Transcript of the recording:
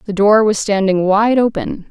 The door was standing wide open.